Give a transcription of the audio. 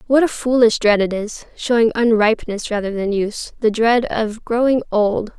What a foolish dread it is, showing unripeness rather than use, the dread of growing old.